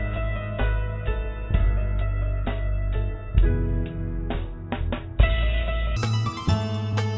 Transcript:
(no speech)